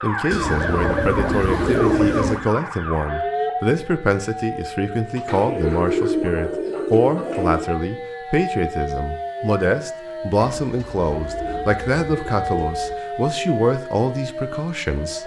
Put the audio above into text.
In cases where the predatory activity is a collective one, this propensity is frequently called the martial spirit, or, latterly, patriotism. Modeste blossomed and closed, like that of Catullus. Was she worth all these precautions?